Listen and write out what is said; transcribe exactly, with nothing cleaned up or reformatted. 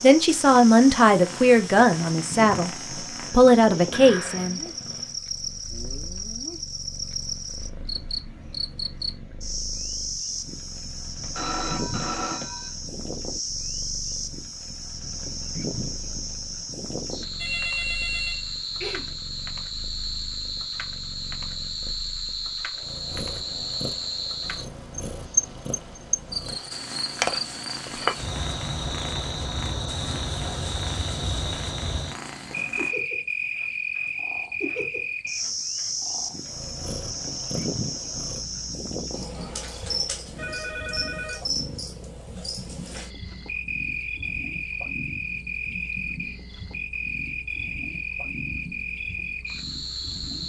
Then she saw him untie the queer gun on his saddle, pull it out of a case, and...